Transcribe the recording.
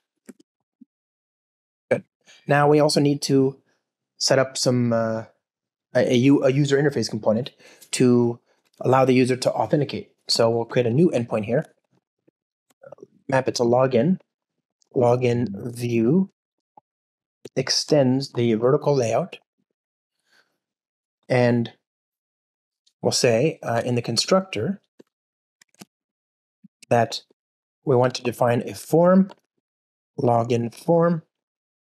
Good. Now we also need to set up some a user interface component to allow the user to authenticate. So we'll create a new endpoint here. Map it to login. Login view extends the vertical layout, and we'll say in the constructor that we want to define a form, login form,